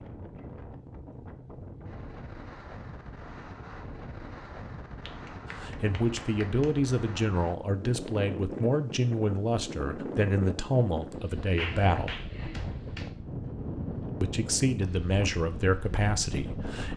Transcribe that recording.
in which the abilities of a general are displayed with more genuine luster than in the tumult of a day of battle, which exceeded the measure of their capacity,